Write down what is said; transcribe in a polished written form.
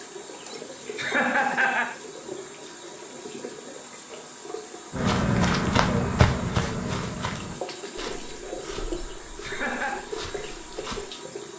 (no speech)